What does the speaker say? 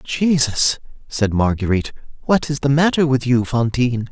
"Jesus," said Marguerite, "what is the matter with you, Fantine?"